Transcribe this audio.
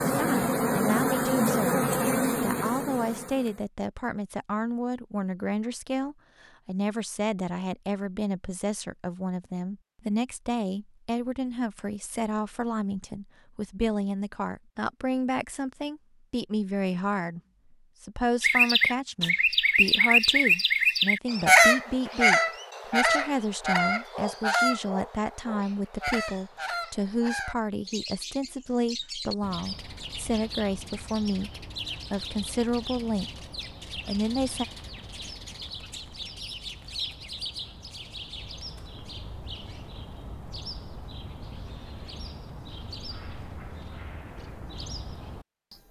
Allow me to observe that although I stated that the apartments at Arnwood were on a grander scale, I never said that I had ever been a possessor of one of them. The next day, Edward and Humphrey set off for Lymington with Billy in the cart. Not bring back something? Beat me very hard. Suppose farmer catch me? Beat hard too. Nothing but beat, beat, beat. Mr. Heatherstone, as was usual at that time with the people to whose party he ostensibly belonged, said a grace before meat of considerable length, and then they sat.